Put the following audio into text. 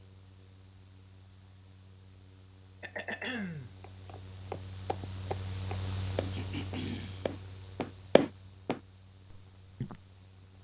(no speech)